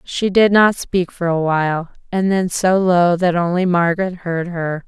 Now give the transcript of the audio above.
She did not speak for a while, and then so low that only Margaret heard her.